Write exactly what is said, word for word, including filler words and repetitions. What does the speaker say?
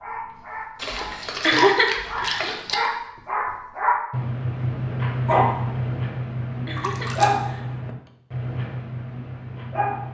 (no speech)